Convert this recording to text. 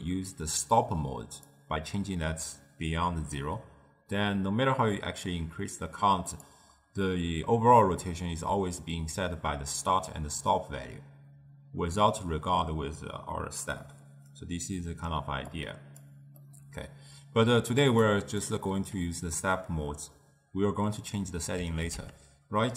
use the stop mode by changing that beyond 0, then no matter how you actually increase the count, the overall rotation is always being set by the start and the stop value without regard with our step. So this is the kind of idea. Okay, but today we're just going to use the step mode. We are going to change the setting later. Right